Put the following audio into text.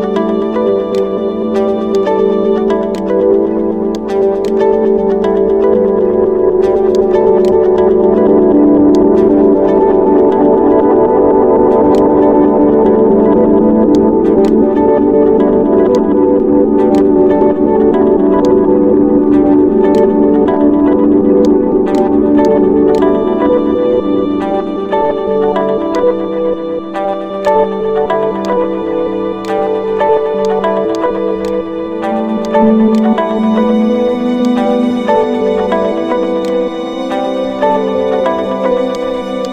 (no speech)